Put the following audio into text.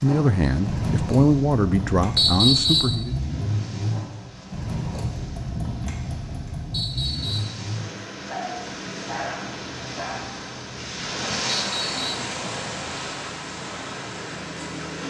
On the other hand, if boiling water be dropped on the superheated